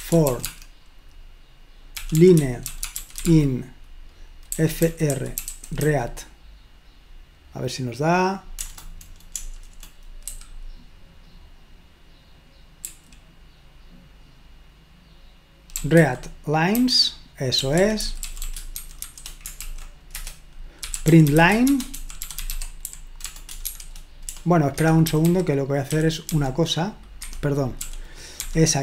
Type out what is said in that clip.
for line in fr react, a ver si nos da. React lines, eso es. Print line. Bueno, espera un segundo que lo que voy a hacer es una cosa, perdón, es